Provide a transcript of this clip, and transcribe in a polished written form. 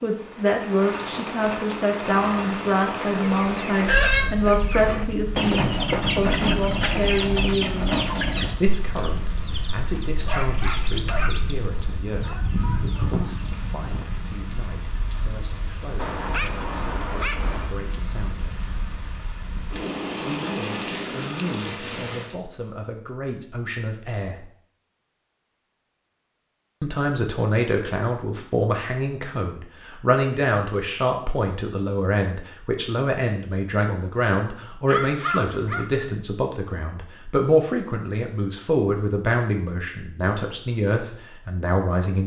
With that word, she cast herself down on the grass by the mountainside and was presently asleep, for she was very weary. It is this current, as it discharges through the coherer to the earth, which causes the fire to ignite so as to close and break the sound. We live at the bottom of a great ocean of air. Sometimes a tornado cloud will form a hanging cone, running down to a sharp point at the lower end, which lower end may drag on the ground, or it may float a little distance above the ground, but more frequently it moves forward with a bounding motion, now touching the earth and now rising in